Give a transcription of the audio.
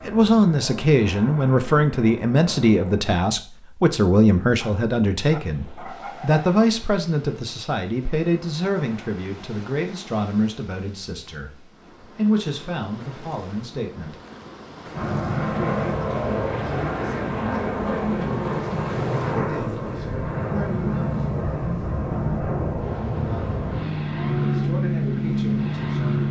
It was on this occasion, when referring to the immensity of the task which Sir William Herschel had undertaken, that the Vice President of the Society paid a deserving tribute to the great astronomer's devoted sister, in which is found the following statement.